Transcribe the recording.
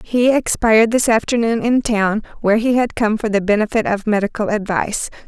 He expired this afternoon in town, where he had come for the benefit of medical advice.